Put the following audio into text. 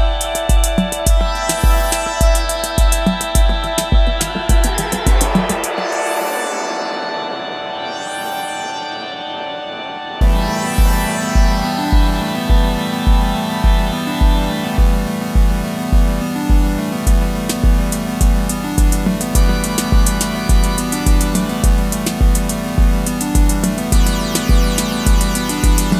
(no speech)